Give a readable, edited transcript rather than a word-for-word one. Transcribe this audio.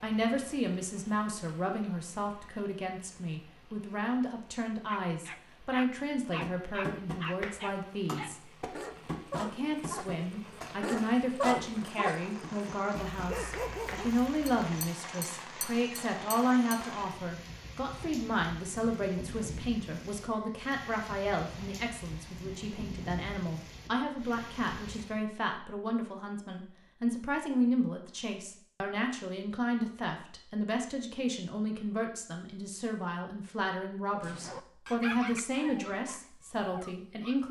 I never see a Mrs. Mouser rubbing her soft coat against me with round upturned eyes, but I translate her purr into words like these. I can't swim. I can neither fetch and carry, nor guard the house. I can only love you, mistress. Pray accept all I have to offer. Gottfried Mind, the celebrated Swiss painter, was called the Cat Raphael from the excellence with which he painted that animal. I have a black cat which is very fat but a wonderful huntsman, and surprisingly nimble at the chase. They are naturally inclined to theft, and the best education only converts them into servile and flattering robbers, for they have the same address, subtlety, and inclination